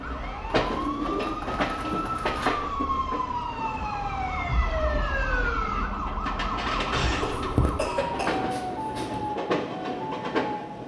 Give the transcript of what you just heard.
(no speech)